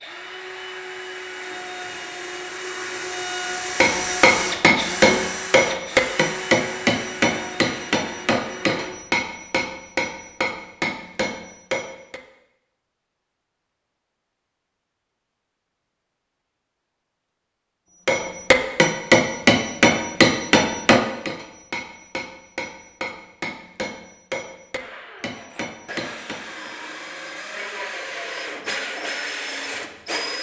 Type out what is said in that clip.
(no speech)